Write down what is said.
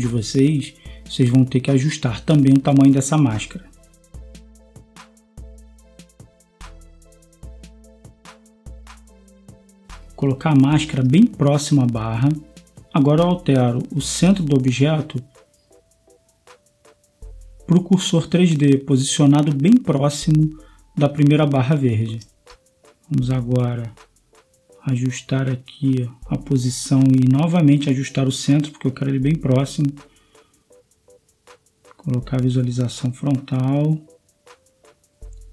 de vocês vão ter que ajustar também o tamanho dessa máscara. Colocar a máscara bem próxima à barra. Agora eu altero o centro do objeto para o cursor 3D, posicionado bem próximo da primeira barra verde. Vamos agora ajustar aqui a posição e novamente ajustar o centro, porque eu quero ele bem próximo. Colocar a visualização frontal.